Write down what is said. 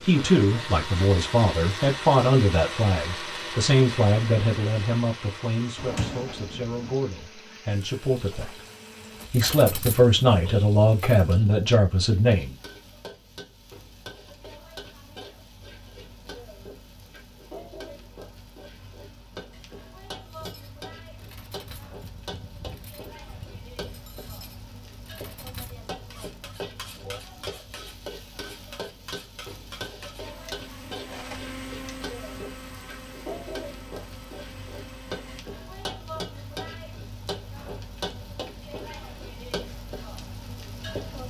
He too, like the boy's father, had fought under that flag, the same flag that had led him up the flame-swept slopes of Cerro Gordo and Chapultepec. He slept the first night at a log cabin that Jarvis had named.